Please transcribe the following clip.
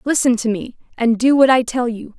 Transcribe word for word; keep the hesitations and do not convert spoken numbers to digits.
Listen to me, and do what I tell you.